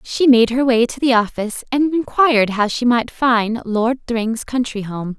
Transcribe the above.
She made her way to the office and inquired how she might find Lord Thring's country home.